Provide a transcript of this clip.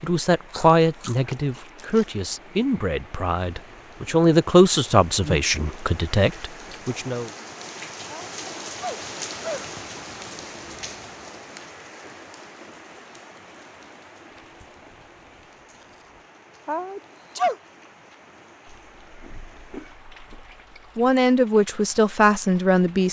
It was that quiet, negative, courteous, inbred pride, which only the closest observation could detect, which no... one end of which was still fastened around the beast's